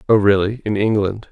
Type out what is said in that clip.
Oh really? In England?